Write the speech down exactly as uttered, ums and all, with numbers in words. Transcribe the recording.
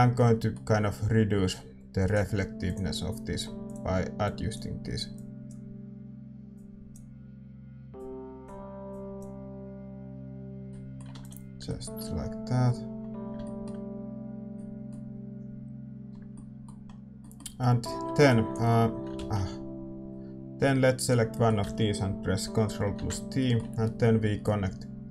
I'm going to kind of reduce the reflectiveness of this by adjusting this. Just like that. And then, uh, ah, then let's select one of these and press Control plus T, and then we connect